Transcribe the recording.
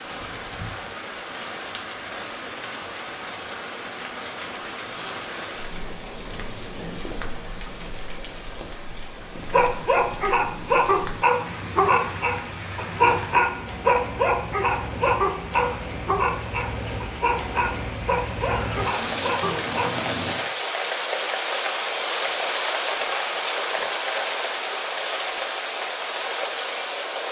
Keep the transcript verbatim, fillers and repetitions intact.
(no speech)